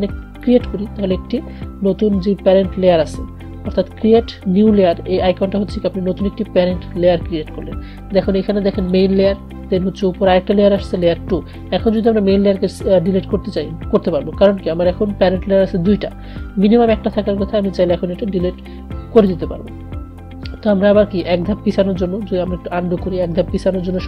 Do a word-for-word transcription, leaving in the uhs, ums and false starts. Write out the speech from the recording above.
Create করি তাহলে একটি নতুন যে প্যারেন্ট লেয়ার আছে অর্থাৎ ক্রিয়েট নিউ লেয়ার, এই আইকনটা হচ্ছে কি আপনি নতুন একটি প্যারেন্ট লেয়ার ক্রিয়েট করলেন। দেখুন এখানে দেখেন মেইন লেয়ার, দেন হচ্ছে উপর আরেকটা লেয়ার আসছে লেয়ার টু। এখন যদি আমরা মেইন লেয়ারকে ডিলিট করতে চাই করতে পারবো, কারণ কি আমার এখন প্যারেন্ট লেয়ার আছে দুইটা, মিনিমাম একটা থাকার কথা, আমি চাইলে এখন এটা ডিলিট করে দিতে পারবো। তো আমরা আবার কি এক ধাপ পিছানোর জন্য যদি আমরা একটু আনডু করি, এক ধাপ পিছানোর জন্য